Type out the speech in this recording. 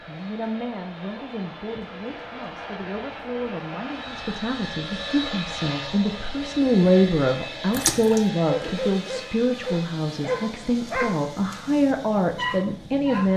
And a man welded and built a great house for the overflow of a mighty hospitality to heap himself in the personal labor of outgoing love to build spiritual houses like St. Paul, a higher art than any of man's